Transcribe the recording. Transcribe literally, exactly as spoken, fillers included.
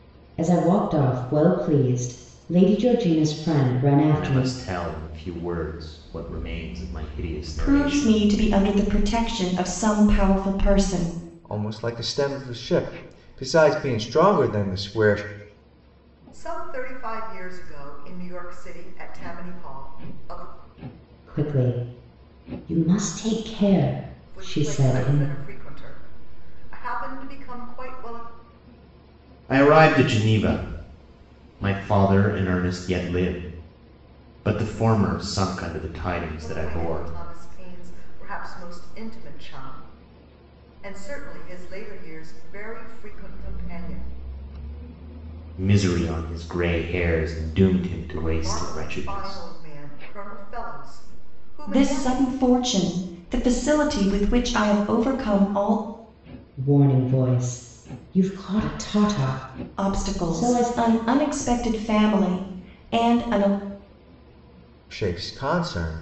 As I walked off, well pleased, Lady Georgina's friend ran after me. I must tell in a few words what remains of my hideous narration. Proves me to be under the protection of some powerful person. Almost like the stem of a ship, besides being stronger than the square. Some thirty-five years ago in New York City at Tammany Hall. Uh, Quickly. You must take care, she said. In a frequenter. I happened to become quite well. I arrived at Geneva. My father and Ernest yet lived, but the former sunk under the tidings that I bore. Thomas Paine's perhaps most intimate chum, and certainly his later years' very frequent companion. Misery on his gray hairs doomed him to waste and wretchedness. This sudden fortune, the facility with which I have overcome all... Warning voice. You've caught a Tatar. Obstacles. So as an unexpected family and an... Shakes concern.